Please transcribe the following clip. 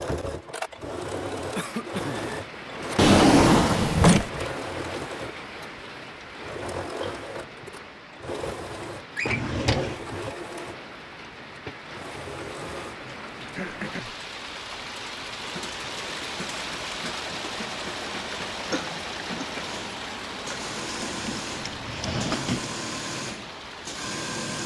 (no speech)